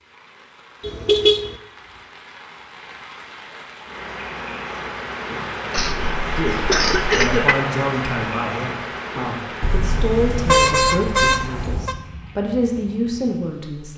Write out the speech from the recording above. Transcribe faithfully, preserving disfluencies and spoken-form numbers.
Dude, the vibe is already kind of high here. Ah, The storytelling of both these movies, but it is the use and wantonness